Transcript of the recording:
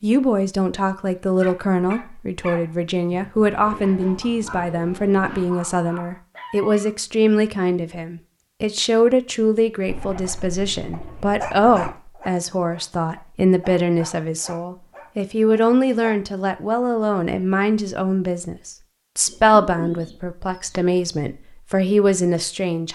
"You boys don't talk like the Little Colonel," retorted Virginia, who had often been teased by them for not being a Southerner. It was extremely kind of him. It showed a truly grateful disposition. But oh, as Horace thought, in the bitterness of his soul, if he would only learn to let well alone and mind his own business. Spellbound with perplexed amazement, for he was in a strange